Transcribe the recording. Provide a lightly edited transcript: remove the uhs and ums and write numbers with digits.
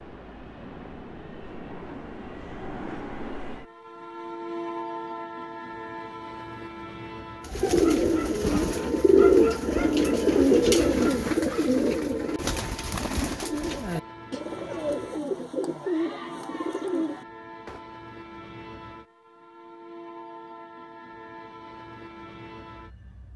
(no speech)